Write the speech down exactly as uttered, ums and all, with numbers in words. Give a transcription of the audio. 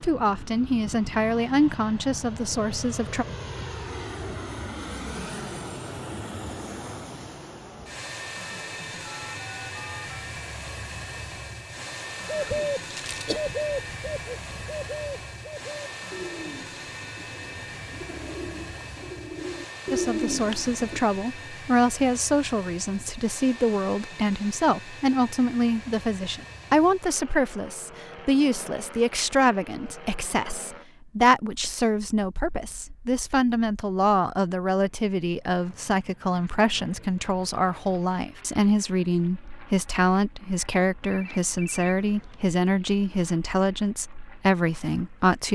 Too often, he is entirely unconscious of the sources of trouble. Of the sources of trouble, or else he has social reasons to deceive the world and himself, and ultimately the physician. I want the superfluous, the useless, the extravagant, excess, that which serves no purpose. This fundamental law of the relativity of psychical impressions controls our whole lives, and his reading, his talent, his character, his sincerity, his energy, his intelligence, everything ought to